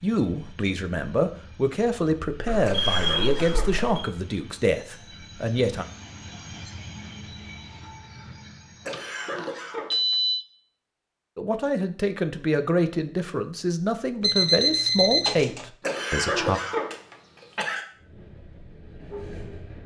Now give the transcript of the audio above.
You, please remember, were carefully prepared by me against the shock of the Duke's death, and yet what I had taken to be a great indifference is nothing but a very small hate. There's a chop.